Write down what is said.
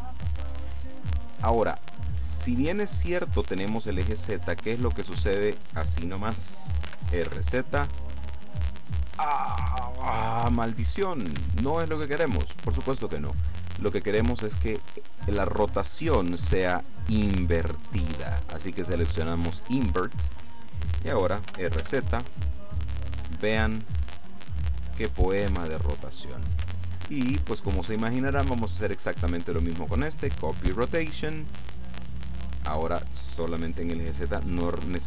Ahora, si bien es cierto tenemos el eje Z, ¿qué es lo que sucede así nomás? RZ. Maldición, no es lo que queremos, por supuesto que no. Lo que queremos es que la rotación sea invertida, así que seleccionamos Invert y ahora RZ. Vean qué poema de rotación. Y pues como se imaginarán, vamos a hacer exactamente lo mismo con este. Copy Rotation. Ahora solamente en el eje Z no necesitamos